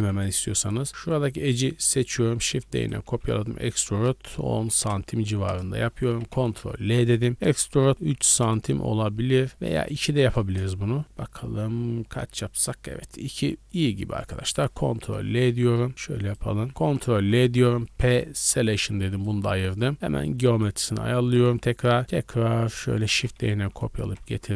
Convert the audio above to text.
hemen istiyorsanız. Şuradaki edge'i seçiyorum. Shift D ile kopyaladım. Extrude 10 santim civarında yapıyorum. Ctrl L dedim. Extrude 3 santim olabilir veya 2 de yapabiliriz bunu. Bakalım kaç yapsak. Evet 2 iyi gibi arkadaşlar. Ctrl L diyorum. Şöyle yapalım. Ctrl L diyorum. P selection dedim. Bunu da ayırdım. Hemen geometrisini ayarlıyorum. Tekrar şöyle Shift D ile kopyalayıp getirdim.